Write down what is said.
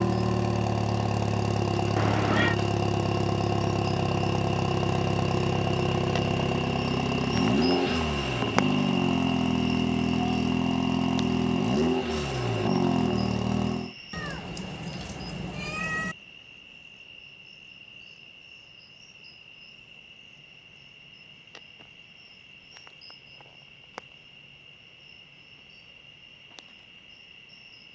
(no speech)